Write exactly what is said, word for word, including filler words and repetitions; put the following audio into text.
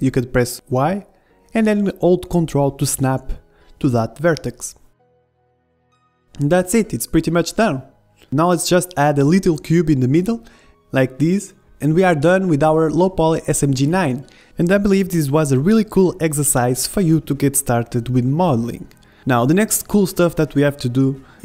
you could press Y and then hold Control to snap to that vertex. And that's it, it's pretty much done. Now let's just add a little cube in the middle, like this, and we are done with our low poly S M G nine. And I believe this was a really cool exercise for you to get started with modeling. Now the next cool stuff that we have to do